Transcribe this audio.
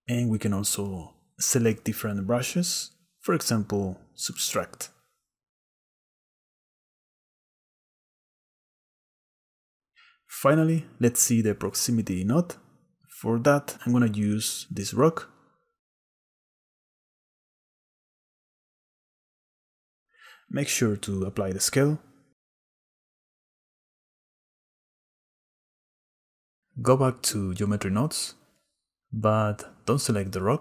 And we can also select different brushes, for example, Subtract. Finally, let's see the proximity node. For that, I'm going to use this rock. Make sure to apply the scale. Go back to geometry nodes, but don't select the rock.